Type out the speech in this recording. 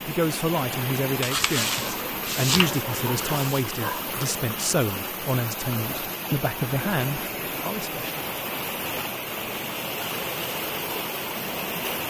He goes for light on his everyday experiences and usually considers time wasted is spent solely on entertainment. The back of the hand are especially.